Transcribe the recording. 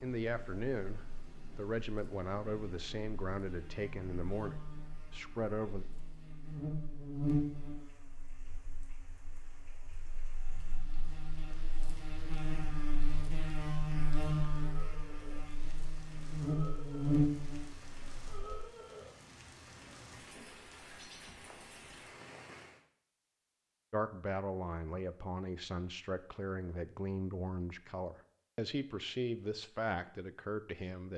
In the afternoon, the regiment went out over the same ground it had taken in the morning, spread over. Dark battle line lay upon a sun-struck clearing that gleamed orange color. As he perceived this fact, it occurred to him that